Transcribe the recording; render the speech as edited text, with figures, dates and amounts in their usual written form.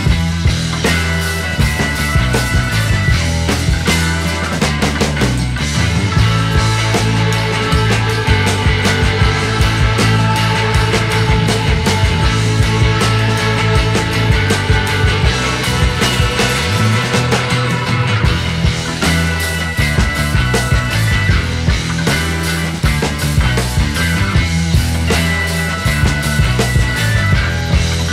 (no speech)